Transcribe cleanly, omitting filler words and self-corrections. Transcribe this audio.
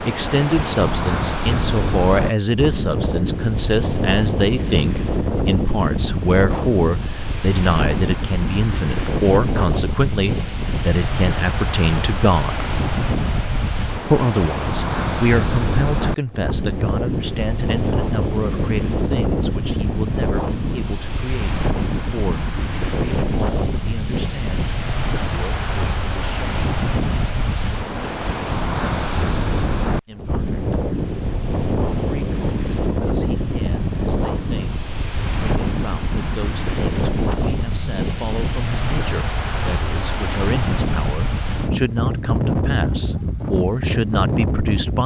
Extended substance, insofar as it is substance, consists, as they think, in parts, wherefore they deny that it can be infinite, or, consequently, that it can appertain to God. For otherwise, we are compelled to confess that God understands an infinite number of created things which he will never be able to create. For, creating all that he understands, he would, according to this showing, exhaust his omnipotence, and render himself imperfect. For he calls, because he can, as they think, bring it about that those things which we have said follow from his nature, that is, which are in his power, should not come to pass, or should not be produced by